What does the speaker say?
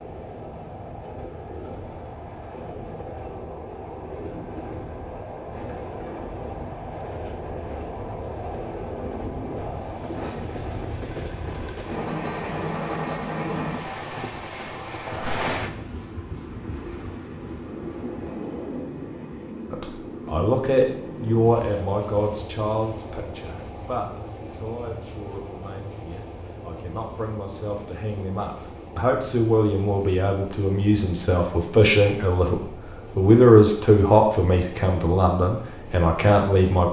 Unlock it, you're in my God's child's picture, but until I am sure it remain here, I cannot bring myself to hang them up. I hope Sir William will be able to amuse himself with fishing a little. The weather is too hot for me to come to London, and I can't leave my